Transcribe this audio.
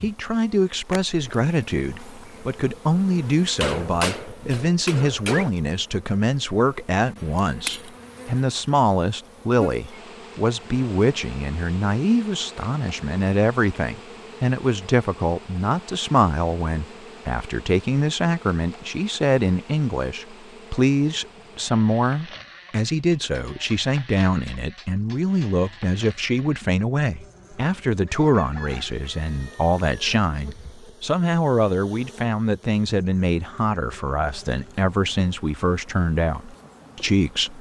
He tried to express his gratitude, but could only do so by evincing his willingness to commence work at once. And the smallest, Lily, was bewitching in her naive astonishment at everything, and it was difficult not to smile when, after taking the sacrament, she said in English, "Please, some more?" As he did so, she sank down in it and really looked as if she would faint away. After the Turon races and all that shine, somehow or other we'd found that things had been made hotter for us than ever since we first turned out. Cheeks